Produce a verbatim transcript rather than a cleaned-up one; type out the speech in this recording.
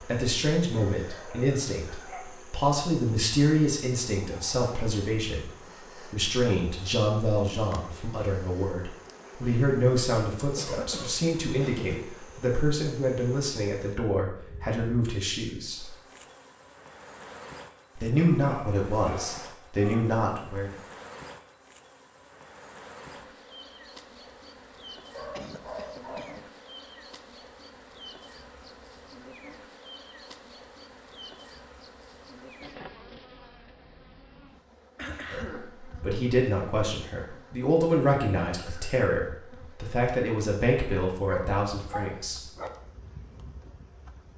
At this strange moment, an instinct, possibly the mysterious instinct of self-preservation, restrained Jean Valjean from uttering a word. But he heard no sound of footsteps, which seemed to indicate that the person who had been listening at the door had removed his shoes. They knew not what it was. They knew not where. But he did not question her. The old woman recognized with terror the fact that it was a bank bill for a thousand francs.